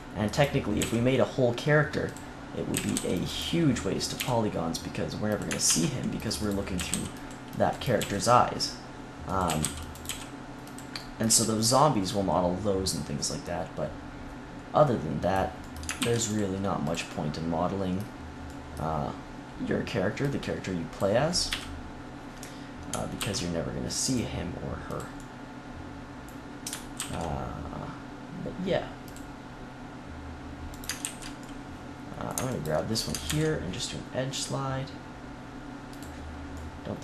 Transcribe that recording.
And technically, if we made a whole character, it would be a huge waste of polygons because we're never going to see him because we're looking through that character's eyes. And so those zombies will model those and things like that, but other than that, there's really not much point in modeling your character, the character you play as, because you're never going to see him or her. But yeah. I'm going to grab this one here and just do an edge slide.